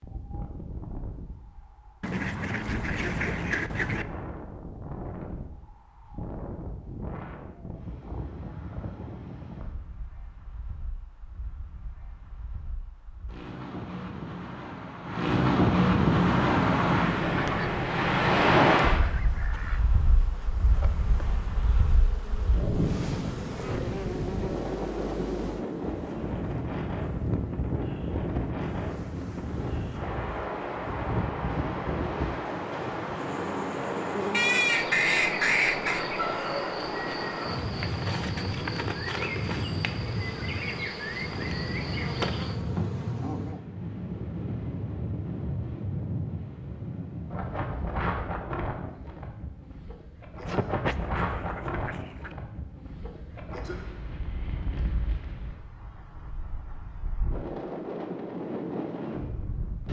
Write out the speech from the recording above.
(no speech)